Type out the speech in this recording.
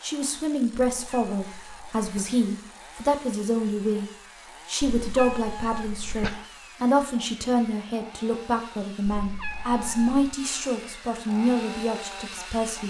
She was swimming breast forward, as was he, for that was his only way, she with a dog-like paddling stroke, and often she turned her head to look backward at the man. Ab's mighty strokes brought him nearer the object of his pursuit.